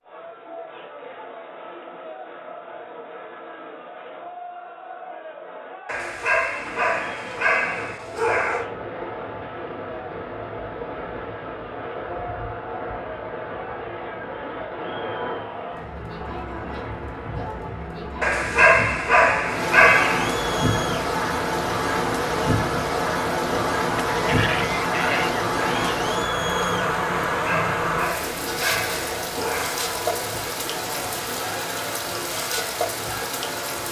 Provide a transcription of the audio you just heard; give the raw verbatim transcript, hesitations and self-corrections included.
(no speech)